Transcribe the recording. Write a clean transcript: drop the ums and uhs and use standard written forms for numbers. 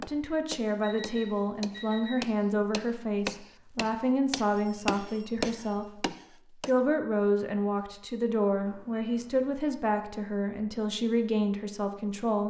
dropped into a chair by the table and flung her hands over her face, laughing and sobbing softly to herself. Gilbert rose and walked to the door, where he stood with his back to her until she regained her self-control.